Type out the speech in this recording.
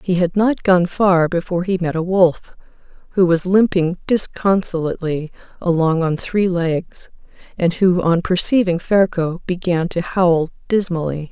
He had not gone far before he met a wolf, who was limping disconsolately along on 3 legs, and who, on perceiving Ferko, began to howl dismally.